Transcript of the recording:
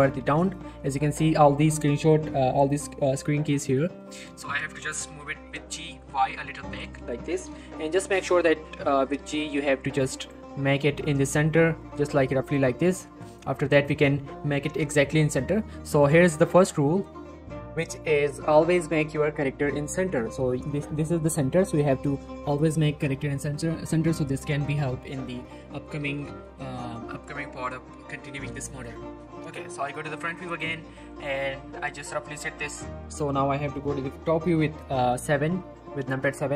write it down. As you can see, all these screen keys here, so I have to just move it with G, Y a little back like this, and just make sure that with G you have to just make it in the center, just like roughly like this. After that we can make it exactly in center. So here's the first rule, which is always make your character in center. So this is the center, so you have to always make character in center. So this can be help in the upcoming part of continuing this model. Okay, so I go to the front view again and I just roughly set this. So now I have to go to the top view with 7, with numpad 7.